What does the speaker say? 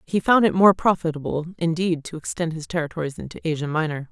He found it more profitable, indeed, to extend his territories into Asia Minor.